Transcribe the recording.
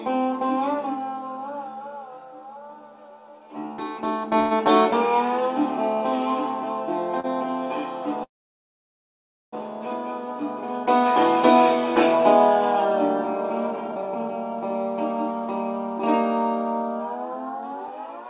(no speech)